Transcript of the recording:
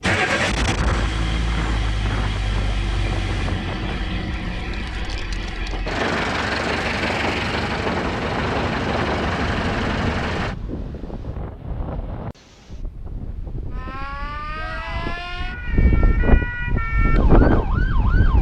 (no speech)